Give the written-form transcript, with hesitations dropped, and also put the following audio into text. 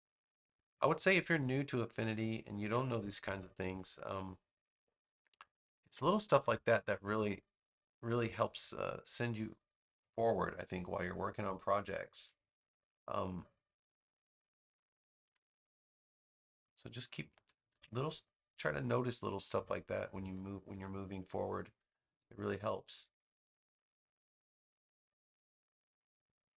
I would say if you're new to Affinity and you don't know these kinds of things, it's little stuff like that that really helps send you forward, I think, while you're working on projects. So just try to notice little stuff like that when you're moving forward. It really helps.